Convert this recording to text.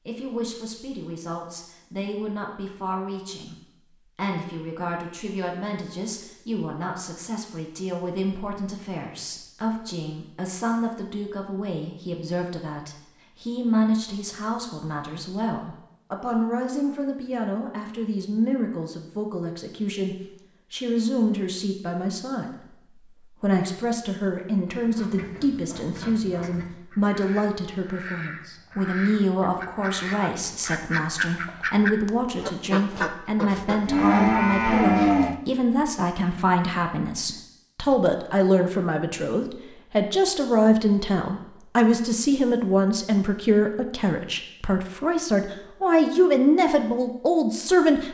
If you wish for speedy results, they will not be far reaching. And if you regard trivial advantages, you will not successfully deal with important affairs." Of Ching, a son of the Duke of Wei, he observed that "he managed his household matters well." Upon rising from the piano after these miracles of vocal execution, she resumed her seat by my side. When I expressed to her, in terms of the deepest enthusiasm, my delight at her performance. "With a meal of coarse rice," said the master, "and with water to drink, and my bent arm for my pillow, even thus I can find happiness." Talbot, I learned from my betrothed, had just arrived in town. I was to see him at once and procure a carriage. Part Froissart, "Why, you ineffable old servant!